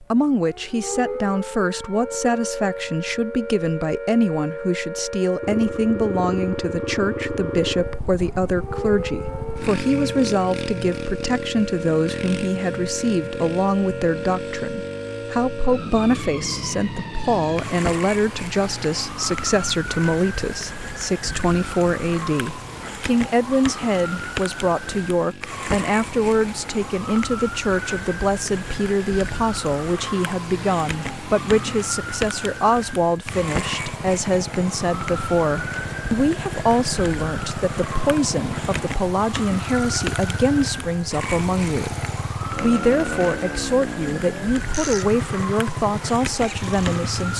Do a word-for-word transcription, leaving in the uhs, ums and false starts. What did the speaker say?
among which he set down first what satisfaction should be given by anyone who should steal anything belonging to the church, the bishop, or the other clergy. For he was resolved to give protection to those whom he had received along with their doctrine. How Pope Boniface sent the Paul and a letter to Justus, successor to Mellitus, six twenty-four A D. King Edwin's head was brought to York, and afterwards taken into the church of the blessed Peter the Apostle, which he had begun, but which his successor Oswald finished, as has been said before. We have also learnt that the poison of the Pelagian heresy again springs up among you. We therefore exhort you that you put away from your thoughts all such venomous and